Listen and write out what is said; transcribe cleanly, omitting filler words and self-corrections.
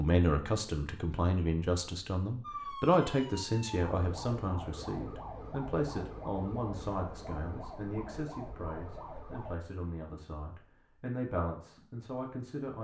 Men are accustomed to complain of injustice done them, but I take the censure I have sometimes received and place it on one side of the scales, and the excessive praise and place it on the other side, and they balance, and so I consider